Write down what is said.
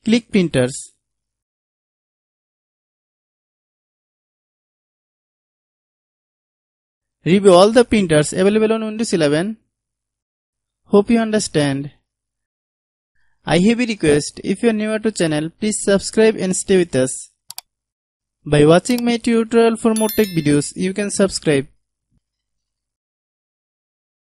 Click Printers. Review all the printers available on Windows 11. Hope you understand. I have a request. If you are newer to channel, please subscribe and stay with us. By watching my tutorial for more tech videos, you can subscribe.